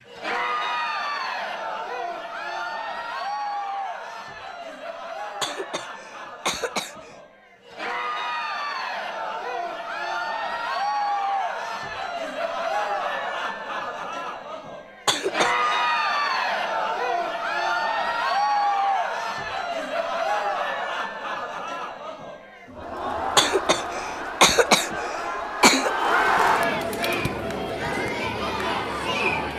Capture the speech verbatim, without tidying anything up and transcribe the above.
(no speech)